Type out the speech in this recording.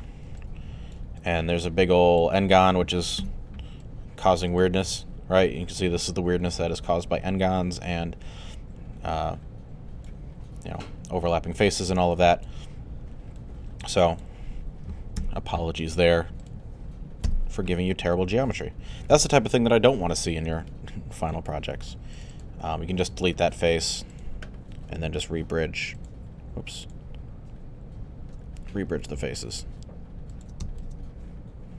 And there's a big ol' Engon, which is causing weirdness, right? You can see this is the weirdness that is caused by Engons and, you know, overlapping faces and all of that. So, apologies there for giving you terrible geometry. That's the type of thing that I don't want to see in your final projects. You can just delete that face and then just rebridge. Oops. Rebridge the faces.